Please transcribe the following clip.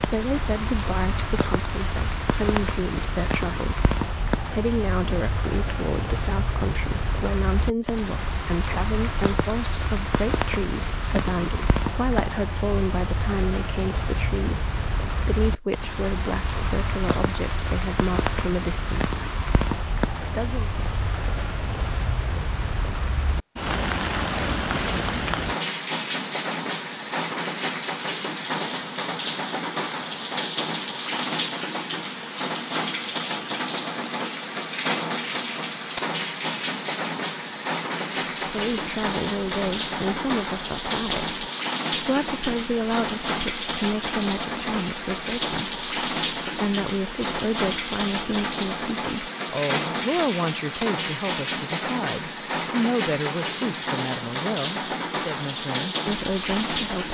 So they said goodbye to the pumpkin and resumed their travels, heading now directly toward the South Country, where mountains and rocks and caverns and forests of great trees abounded. Twilight had fallen by the time they came to the trees, beneath which were the black circular objects they had marked from a distance. For we've travelled all day, and some of us are tired, so I propose we allow Dr. Pip to make the magic charm if we'll save them, and that we assist Ojo to find the things he is seeking." "Oh, Laura wants your taste to help us to decide. No better work suits the Mademoiselle," said Miss Rennie, with Ojo to help